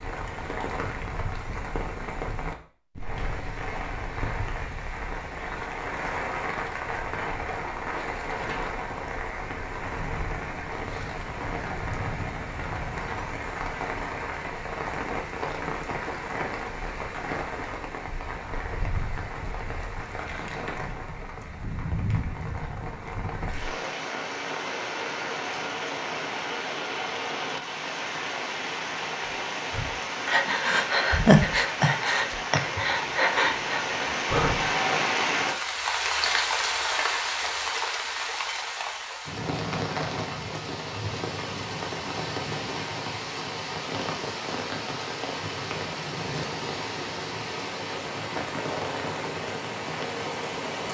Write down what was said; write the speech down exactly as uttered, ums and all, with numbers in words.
(no speech)